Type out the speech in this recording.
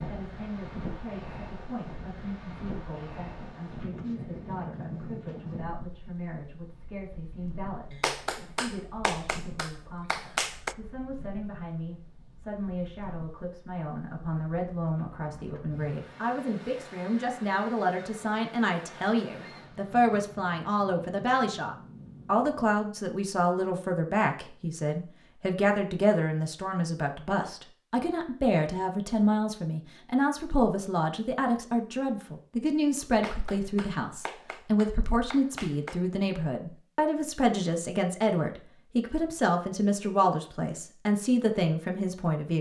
there is any of the portrayed at the point of inconceivable resentment, and to refuse his daughter a privilege without which her marriage would scarcely seem valid, exceeded all she could believe possible. The sun was setting behind me. Suddenly a shadow eclipsed my own upon the red loam across the open grave. I was in Vic's room just now with a letter to sign, and I tell you, the fur was flying all over the bally shop. All the clouds that we saw a little further back, he said, have gathered together and the storm is about to bust. I could not bear to have her 10 miles from me, and as for Pulvis Lodge, the attics are dreadful. The good news spread quickly through the house, and with proportionate speed through the neighborhood. In spite of his prejudice against Edward, he could put himself into Mr. Walder's place and see the thing from his point of view.